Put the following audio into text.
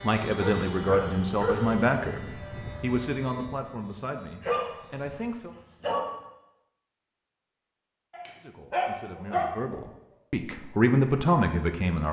Mike evidently regarded himself as my backer. He was sitting on the platform beside me, and I think felt physical instead of merely verbal. Or even the Potomac if it came in our